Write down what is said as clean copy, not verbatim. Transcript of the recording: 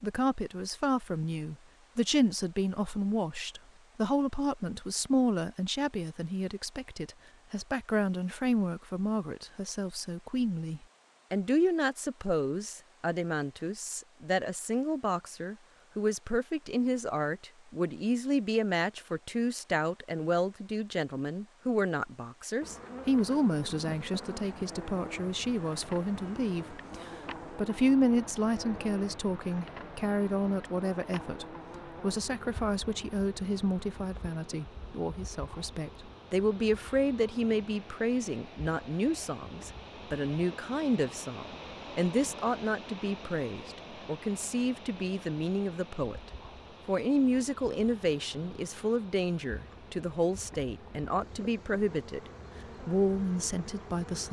The carpet was far from new. The chintz had been often washed. The whole apartment was smaller and shabbier than he had expected, as background and framework for Margaret, herself so queenly. "And do you not suppose, Adeimantus, that a single boxer, who is perfect in his art, would easily be a match for 2 stout and well-to-do gentlemen who were not boxers?" He was almost as anxious to take his departure as she was for him to leave. But a few minutes' light and careless talking, carried on at whatever effort, was a sacrifice which he owed to his mortified vanity or his self-respect. They will be afraid that he may be praising not new songs, but a new kind of song, and this ought not to be praised, or conceived to be the meaning of the poet. For any musical innovation is full of danger to the whole state, and ought to be prohibited. Warm and scented by the sun.